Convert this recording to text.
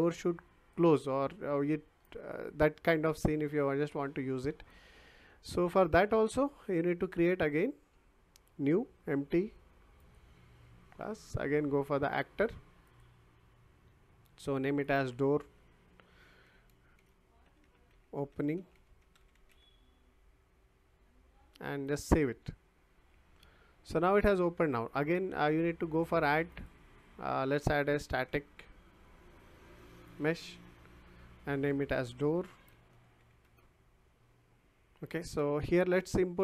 door should close, or that kind of scene if you just want to use it. So for that also you need to create again new empty class. Again go for the actor, so name it as door opening and just save it. So now it has opened. Now again you need to go for add, let's add a static mesh and name it as door. Okay, so here let's import